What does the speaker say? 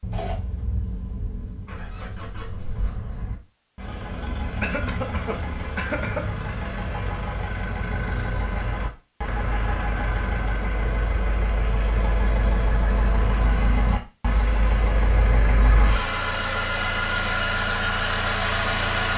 (no speech)